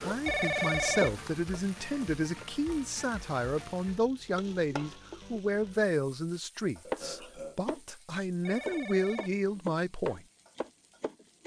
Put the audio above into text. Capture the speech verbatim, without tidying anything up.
I think myself that it is intended as a keen satire upon those young ladies who wear veils in the streets, but I never will yield my point.